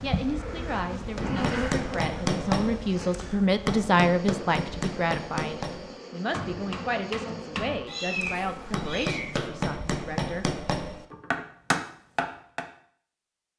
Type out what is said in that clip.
Yet in his clear eyes there was nothing of regret at his own refusal to permit the desire of his life to be gratified. "We must be going quite a distance away, judging by all the preparations," besought the director.